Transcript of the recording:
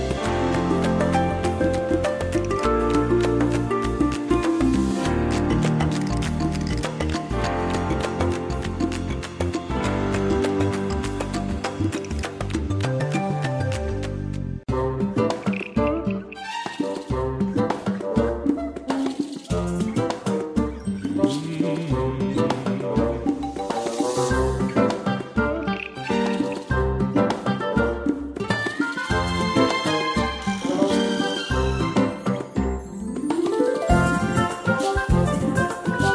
(no speech)